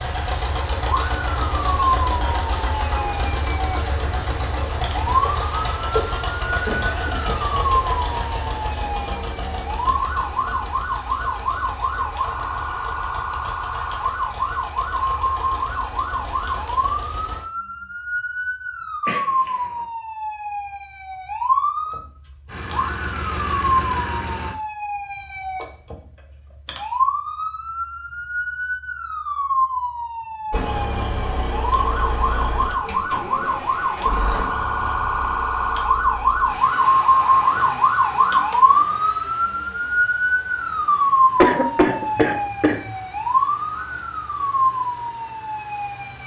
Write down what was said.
(no speech)